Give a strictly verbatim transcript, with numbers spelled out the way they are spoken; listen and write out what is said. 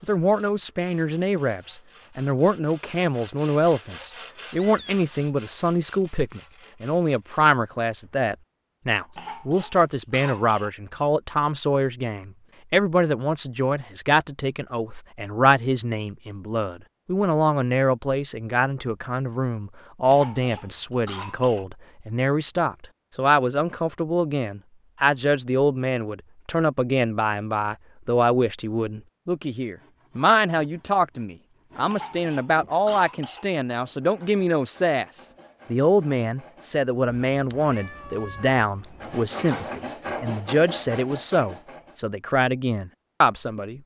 But there weren't no Spaniards and Arabs, and there weren't no camels nor no elephants. It weren't anything but a Sunday school picnic, and only a primer class at that. Now, we'll start this band of robbers and call it Tom Sawyer's Gang. Everybody that wants to join has got to take an oath and write his name in blood. We went along a narrow place and got into a kind of room, all damp and sweaty and cold, and there we stopped. So I was uncomfortable again. I judged the old man would turn up again by and by, though I wished he wouldn't. Looky here. Mind how you talk to me. I'm a-standing about all I can stand now, so don't give me no sass. The old man said that what a man wanted that was down was sympathy, and the judge said it was so. So they cried again. Rob somebody.